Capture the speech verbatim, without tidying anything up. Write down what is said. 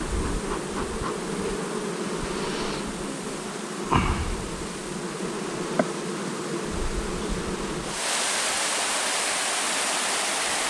(no speech)